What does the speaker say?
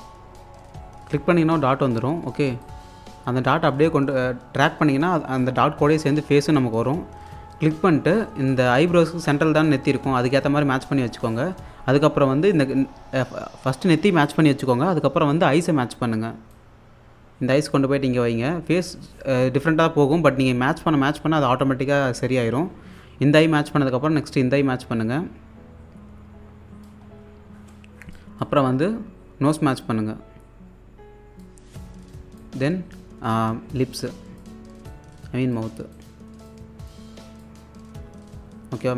Click பண்ணிங்கன்னா dot வந்துடும். Okay, அந்த டாட் அப்படியே ட்ராக் பண்ணிங்கன்னா அந்த டாட் கூடயே சேர்ந்து ஃபேஸும் நமக்கு வரும். கிளிக் பண்ணிட்டு இந்த ஐப்ரோஸ்க்கு சென்ட்ரல் தான் நெத்தி இருக்கும், அதுக்கேற்ற மாதிரி மேட்ச் பண்ணி வச்சுக்கோங்க. அதுக்கப்புறம் வந்து இந்த ஃபஸ்ட்டு நெத்தி மேட்ச் பண்ணி வச்சுக்கோங்க. அதுக்கப்புறம் வந்து ஐஸை மேட்ச் பண்ணுங்கள். இந்த ஐஸ் கொண்டு போய்ட்டு இங்கே வைங்க. ஃபேஸ் டிஃப்ரெண்ட்டாக போகும், பட் நீங்கள் மேட்ச் பண்ண அது ஆட்டோமேட்டிக்காக சரியாயிரும். இந்த ஐ மேட்ச் பண்ணதுக்கப்புறம் நெக்ஸ்ட்டு இந்த ஐ மேட்ச் பண்ணுங்கள். அப்புறம் வந்து நோஸ் மேட்ச் பண்ணுங்கள். தென் லிப்ஸு, ஐ மீன் மவுத்து. ஓகேவா?